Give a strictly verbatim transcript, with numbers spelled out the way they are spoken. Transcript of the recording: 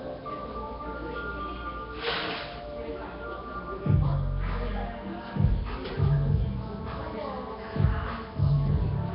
(no speech)